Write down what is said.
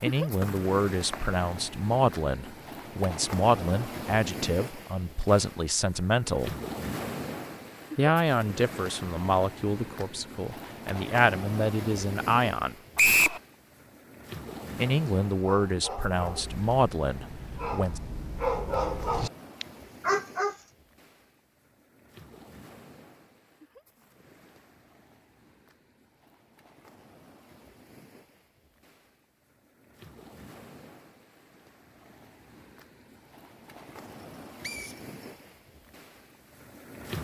In England, the word is pronounced maudlin, whence maudlin, adjective, unpleasantly sentimental. The ion differs from the molecule, the corpuscle, and the atom in that it is an ion. In England, the word is pronounced maudlin, whence...